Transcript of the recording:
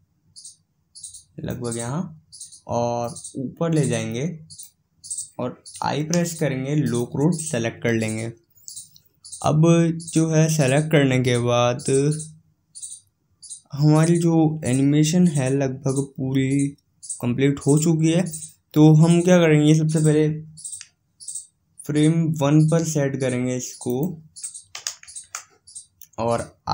लगभग यहाँ, और ऊपर ले जाएंगे और आई प्रेस करेंगे, लॉक रूट सेलेक्ट कर लेंगे। अब जो है सेलेक्ट करने के बाद हमारी जो एनिमेशन है लगभग पूरी कंप्लीट हो चुकी है। तो हम क्या करेंगे, सबसे पहले फ्रेम 1 पर सेट करेंगे इसको, और